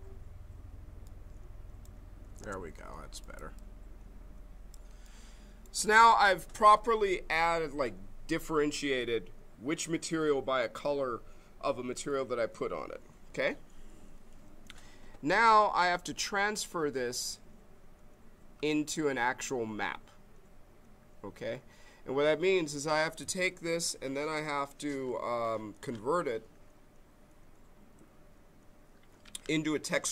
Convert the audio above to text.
There we go, that's better. So now I've properly added, like, differentiated which material by a color of a material that I put on it, okay? Now I have to transfer this into an actual map, okay? And what that means is I have to take this and then I have to convert it into a text